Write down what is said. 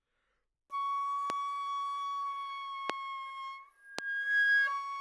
(no speech)